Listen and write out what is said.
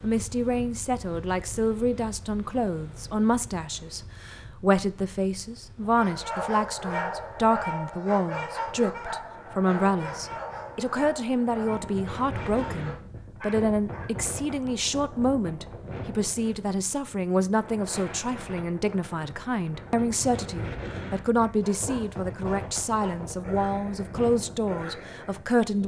A misty rain settled like silvery dust on clothes, on mustaches, wetted the faces, varnished the flagstones, darkened the walls, dripped from umbrellas. It occurred to him that he ought to be heartbroken, but in an exceedingly short moment he perceived that his suffering was nothing of so trifling and dignified kind. A staring certitude that could not be deceived by the correct silence of walls, of closed doors, of curtained